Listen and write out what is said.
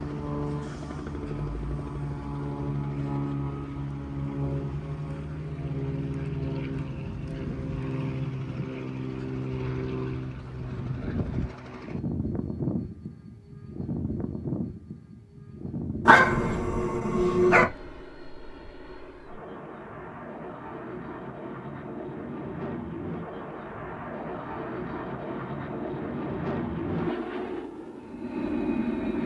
(no speech)